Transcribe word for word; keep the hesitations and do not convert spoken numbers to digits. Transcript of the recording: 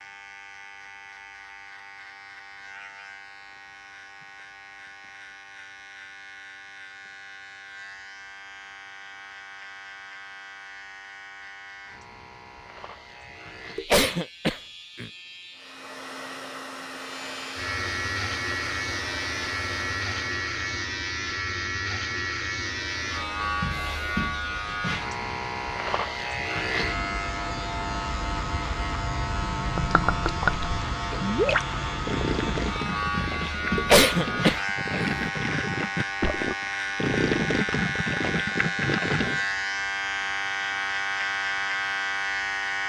(no speech)